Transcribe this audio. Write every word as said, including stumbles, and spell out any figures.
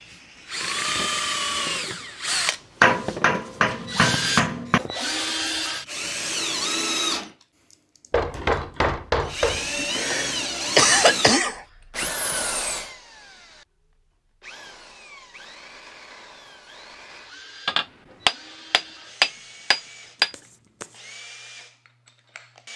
(no speech)